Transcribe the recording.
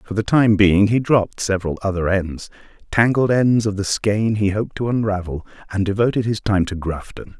For the time being he dropped several other ends, tangled ends of the skein he hoped to unravel, and devoted his time to Grafton.